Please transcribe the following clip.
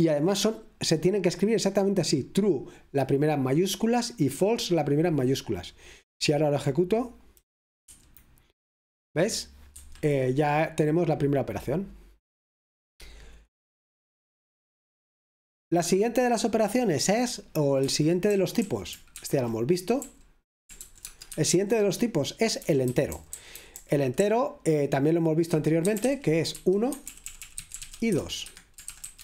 Y además se tienen que escribir exactamente así. True, la primera en mayúsculas, y false, la primera en mayúsculas. Si ahora lo ejecuto, ¿ves? Ya tenemos la primera operación. La siguiente de las operaciones es, o el siguiente de los tipos, este ya lo hemos visto. El siguiente de los tipos es el entero. El entero también lo hemos visto anteriormente, que es 1 y 2.